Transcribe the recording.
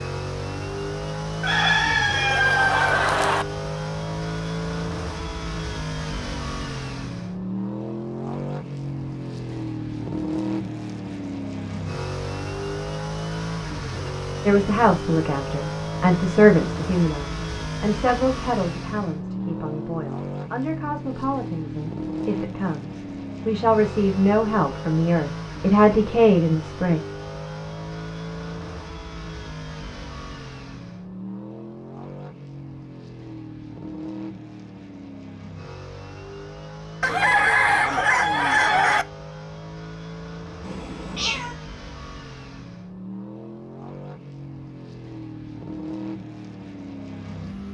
There was the house to look after, and the servants to humanize, and several kettles of talents to keep on the boil. Under cosmopolitanism, if it comes, we shall receive no help from the earth. It had decayed in the spring.